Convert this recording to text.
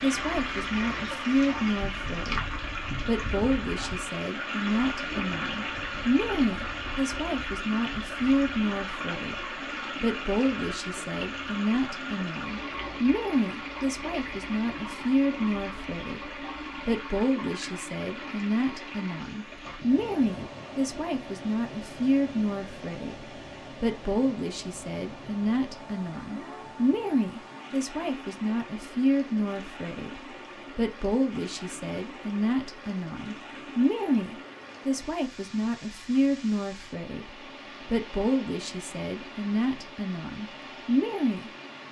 His wife was more afeard nor afraid, but boldly she said, and not anon. Nay, his wife was not afeard nor afraid, but boldly she said, and not anon. Nay, his wife was not afeard nor afraid, but boldly she said, and not anon. Nay, his wife was not afeard nor afraid, but boldly she said, and not anon. Mary, his wife was not afeard nor afraid, but boldly she said, and not anon. Mary, his wife was not afeard nor afraid, but boldly she said, and not anon. Mary,